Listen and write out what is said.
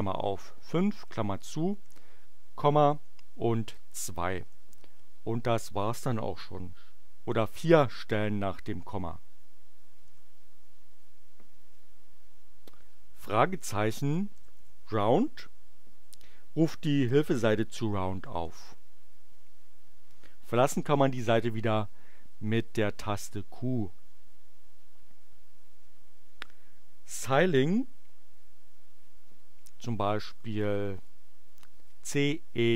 Klammer auf 5, Klammer zu, Komma und 2. Und das war's dann auch schon. Oder 4 Stellen nach dem Komma. Fragezeichen Round ruft die Hilfeseite zu Round auf. Verlassen kann man die Seite wieder mit der Taste Q. Styling, zum Beispiel CE